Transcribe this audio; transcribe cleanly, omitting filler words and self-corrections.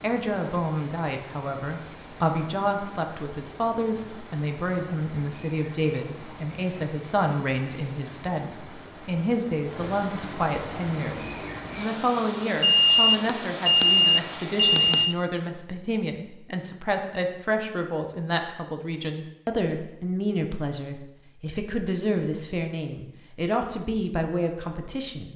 Erja-Bom died, however. Abijah slept with his fathers, and they buried him in the city of David, and Asa his son reigned in his stead. In his days the land was quiet 10 years. In the following year, Shalmaneser had to lead an expedition into northern Mesopotamia and suppress a fresh revolt in that troubled region. Other and meaner pleasure, if it could deserve this fair name, it ought to be by way of competition